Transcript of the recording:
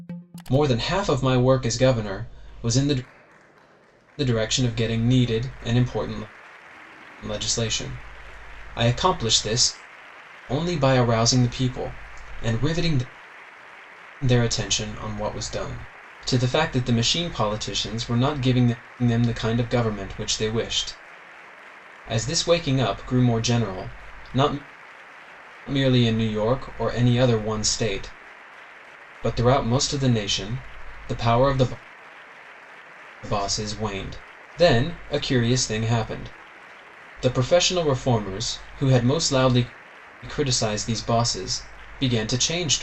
More than half of my work as governor was in the direction of getting needed and important legislation. I accomplished this only by arousing the people and riveting their attention on what was done, to the fact that the machine politicians were not giving them the kind of government which they wished. As this waking up grew more general, not merely in New York or any other one state, but throughout most of the nation, the power of the bosses waned. Then a curious thing happened. The professional reformers, who had most loudly criticized these bosses, began to change